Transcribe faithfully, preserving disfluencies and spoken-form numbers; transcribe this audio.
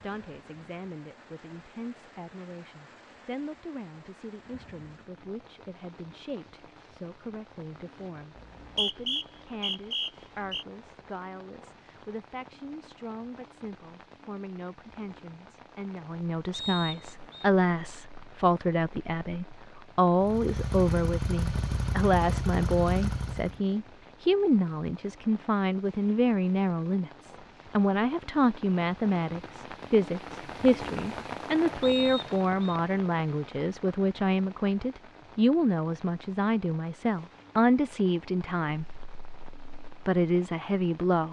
Dantes examined it with intense admiration, then looked around to see the instrument with which it had been shaped so correctly into form. Open, candid, artless, guileless, with affection strong but simple, forming no pretensions, and knowing no disguise. "Alas," faltered out the Abbé, "all is over with me." "Alas, my boy," said he, "human knowledge is confined within very narrow limits, and when I have taught you mathematics, physics, history, and the three or four modern languages with which I am acquainted, you will know as much as I do myself, undeceived in time. But it is a heavy blow.